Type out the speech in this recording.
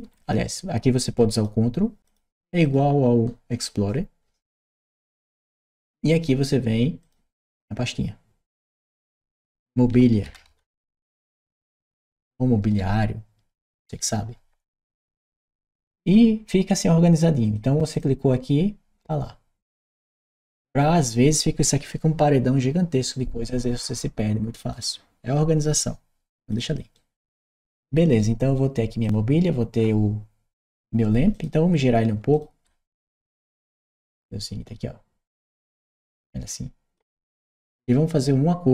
aliás, aqui você pode usar o Ctrl, é igual ao Explorer. E aqui você vem na pastinha. Mobília. Ou mobiliário, você que sabe. E fica assim organizadinho. Então você clicou aqui, tá lá. Às vezes isso aqui fica um paredão gigantesco de coisas, às vezes você se perde muito fácil. É a organização. Então deixa ali. Beleza, então eu vou ter aqui minha mobília, vou ter o meu lamp. Então vamos girar ele um pouco. É o seguinte aqui, ó. Olha assim. E vamos fazer uma cor